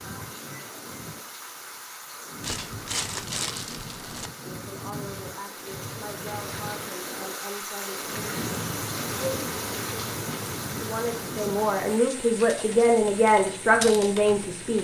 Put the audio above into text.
honorable actress Margot Carter and He wanted to say more, and moved his lips again and again, struggling in vain to speak.